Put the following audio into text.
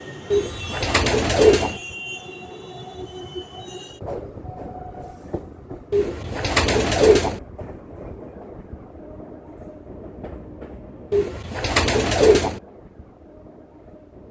(no speech)